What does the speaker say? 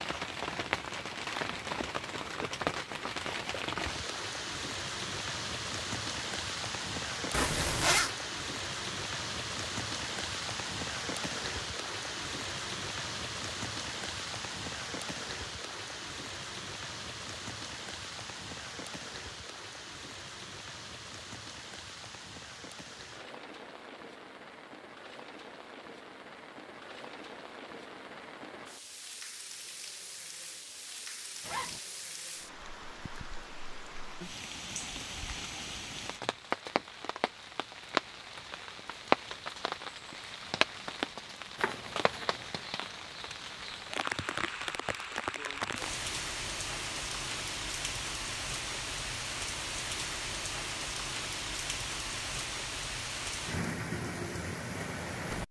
(no speech)